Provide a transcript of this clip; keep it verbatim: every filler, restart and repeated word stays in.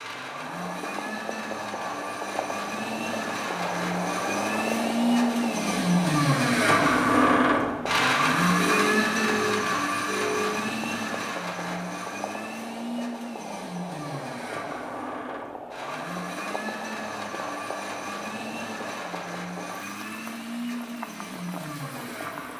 (no speech)